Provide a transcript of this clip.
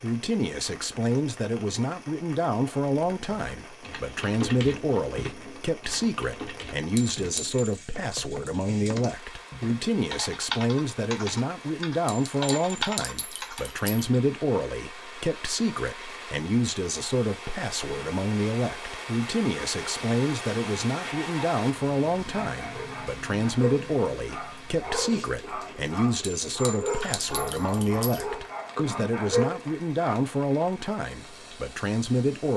Rutinius explains that it was not written down for a long time, but transmitted orally, kept secret, and used as a sort of password among the elect. Rutinius explains that it was not written down for a long time, but transmitted orally, kept secret, and used as a sort of password among the elect. Rutinius explains that it was not written down for a long time, but transmitted orally, kept secret, and used as a sort of password among the elect. That it was not written down for a long time, but transmitted orally.